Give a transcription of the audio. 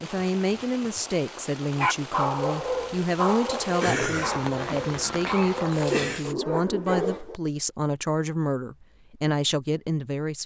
"If I am making a mistake," said Ling Chu calmly, "you have only to tell that policeman that I have mistaken you for Milburgh, who is wanted by the police on a charge of murder, and I shall get into very